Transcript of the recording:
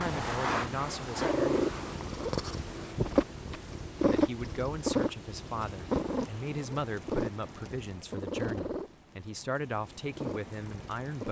time ago a rhinoceros appeared to him, that he would go in search of his father, and made his mother put him up provisions for the journey, and he started off taking with him an iron